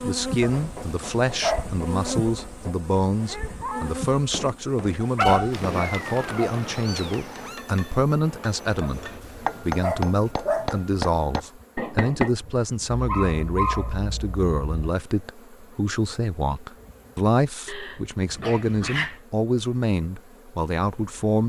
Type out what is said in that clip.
The skin and the flesh and the muscles and the bones and the firm structure of the human body that I had thought to be unchangeable and permanent as adamant began to melt and dissolve. And into this pleasant summer glade Rachel passed a girl and left it, who shall say what? Life, which makes organism, always remained, while the outward form